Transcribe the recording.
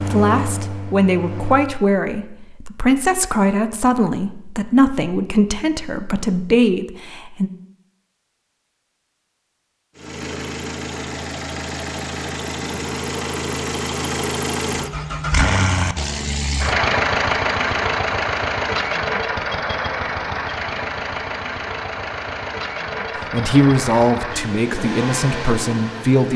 At last, when they were quite weary, the princess cried out suddenly that nothing would content her but to bathe, and he resolved to make the innocent person feel the